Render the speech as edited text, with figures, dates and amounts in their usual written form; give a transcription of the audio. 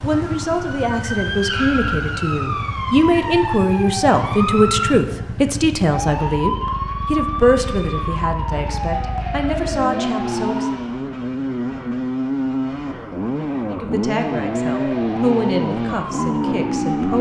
When the result of the accident was communicated to you, you made inquiry yourself into its truth, its details, I believe. He'd have burst with it if he hadn't, I expect. I never saw a chap so excited. Think of the tag rags, hell. Who went in with cuffs and kicks and